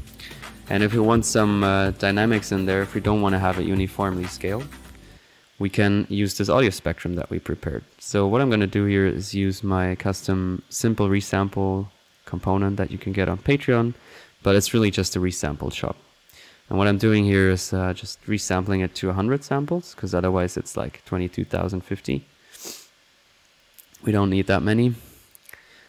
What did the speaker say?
And if we want some dynamics in there, if we don't want to have it uniformly scaled, we can use this audio spectrum that we prepared. So what I'm going to do here is use my custom simple resample component that you can get on Patreon, but it's really just a resample shop. And what I'm doing here is just resampling it to 100 samples, because otherwise it's like 22,050. We don't need that many.